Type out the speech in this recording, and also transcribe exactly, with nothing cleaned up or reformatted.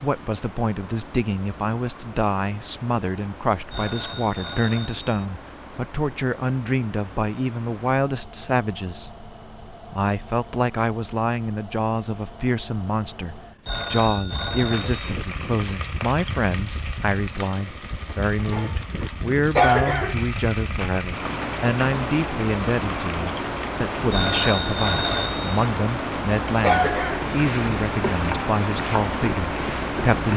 What was the point of this digging if I was to die, smothered and crushed by this water turning to stone, a torture undreamed of by even the wildest savages? I felt like I was lying in the jaws of a fearsome monster, jaws irresistibly closing. "My friends," I replied, very moved, "we're bound to each other forever, and I'm deeply indebted to you." Set foot on a shelf of ice, among them Ned Land, easily recognized by his tall figure. Captain